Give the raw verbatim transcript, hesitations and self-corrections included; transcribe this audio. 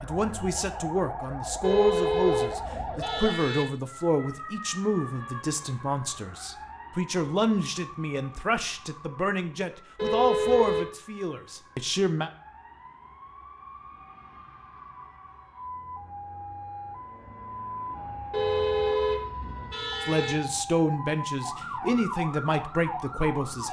At once we set to work on the scores of hoses that quivered over the floor with each move of the distant monsters. Creature lunged at me and thrashed at the burning jet with all four of its feelers. Its sheer ma- Sledges, stone benches, anything that might break the Quabos'